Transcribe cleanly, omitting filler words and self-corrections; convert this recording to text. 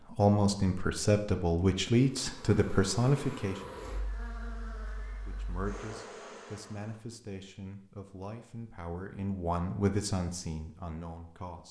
almost imperceptible, which leads to the personification, which merges this manifestation of life and power in one with its unseen, unknown cause.